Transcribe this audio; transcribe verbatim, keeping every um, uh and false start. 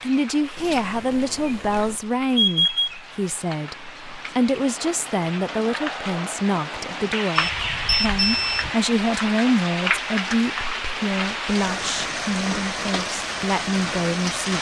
"And did you hear how the little bells rang?" he said. And it was just then that the little prince knocked at the door. Then, as she heard her own words, a deep, pure blush came into her face. "Let me go and see